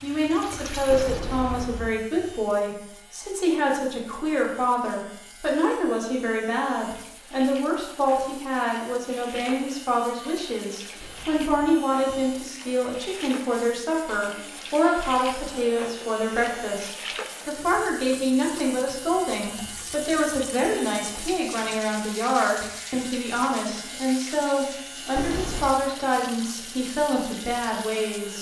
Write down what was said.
You may not suppose that Tom was a very good boy, since he had such a queer father, but neither was he very bad, and the worst fault he had was in obeying his father's wishes, when Barney wanted him to steal a chicken for their supper, or a pot of potatoes for their breakfast. The farmer gave me nothing but a scolding, but there was a very nice pig running around the yard, and to be honest, and so, under his father's guidance, he fell into bad ways.